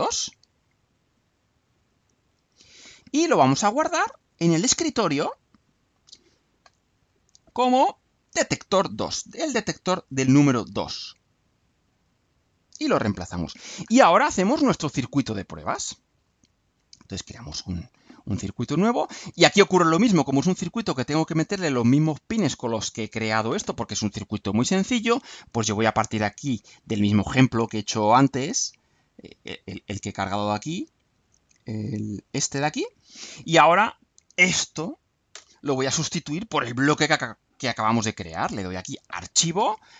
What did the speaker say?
2. Y lo vamos a guardar en el escritorio como detector 2, el detector del número 2. Y lo reemplazamos. Y ahora hacemos nuestro circuito de pruebas. Entonces creamos un circuito nuevo. Y aquí ocurre lo mismo, como es un circuito que tengo que meterle los mismos pines con los que he creado esto, porque es un circuito muy sencillo, pues yo voy a partir aquí del mismo ejemplo que he hecho antes, el que he cargado aquí, este de aquí. Y ahora esto lo voy a sustituir por el bloque que acabamos de crear. Le doy aquí Archivo,